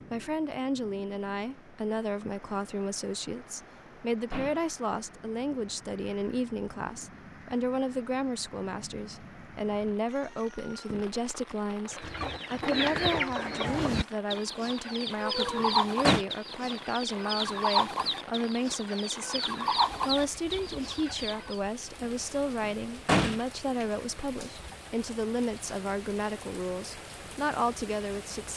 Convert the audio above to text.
My friend Angeline and I, another of my clothroom associates, made the Paradise Lost a language study in an evening class under one of the grammar school masters, and I never opened to the majestic lines, "I could never have dreamed that I was going to meet my opportunity nearly or quite 1,000 miles away on the banks of the Mississippi." While a student and teacher at the West, I was still writing, and much that I wrote was published, into the limits of our grammatical rules, not altogether with success.